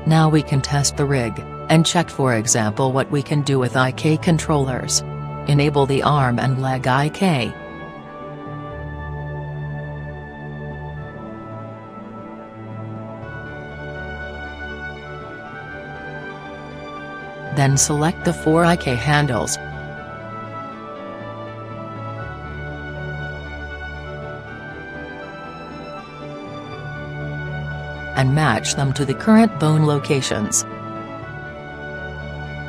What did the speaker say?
Now we can test the rig, and check for example what we can do with IK controllers. Enable the arm and leg IK. Then select the 4 IK handles. And match them to the current bone locations.